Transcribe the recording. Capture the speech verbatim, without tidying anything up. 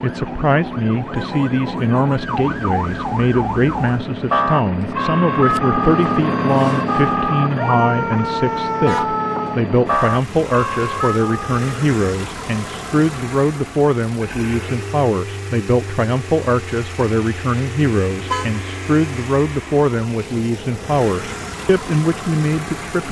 It surprised me to see these enormous gateways made of great masses of stone, some of which were thirty feet long, fifteen high, and six thick. They built triumphal arches for their returning heroes, and strewed the road before them with leaves and flowers. They built triumphal arches for their returning heroes, and strewed the road before them with leaves and flowers. The ship in which we made the trip